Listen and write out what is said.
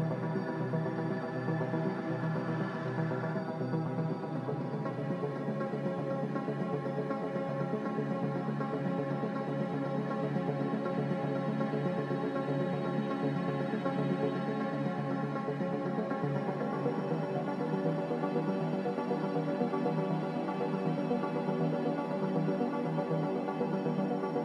(no speech)